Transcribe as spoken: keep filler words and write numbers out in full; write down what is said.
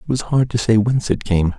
It was hard to say whence it came.